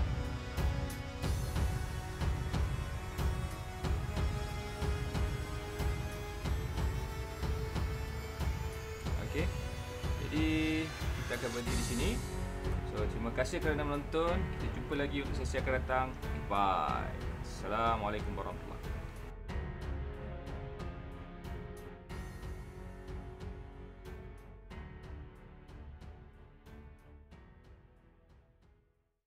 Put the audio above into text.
Okey. Jadi kita akan berhenti di sini. So, terima kasih kerana menonton. Kita jumpa lagi untuk sesi akan datang. Bye. Assalamualaikum warahmatullahi wabarakatuh.